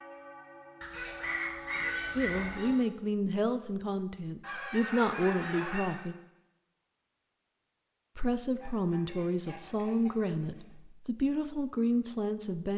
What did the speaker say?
Here, we may glean health and content, if not worldly profit. Impressive promontories of solemn granite, the beautiful green slants of